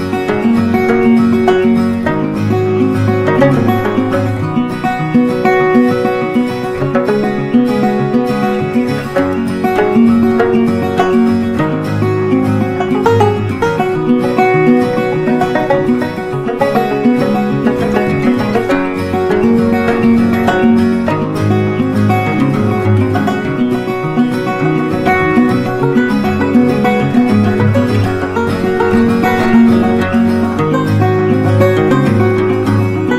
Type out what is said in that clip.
(no speech)